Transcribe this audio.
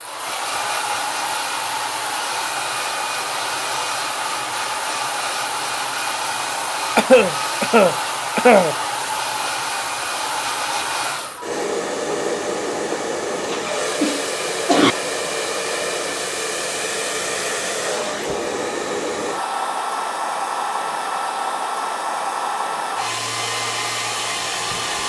(no speech)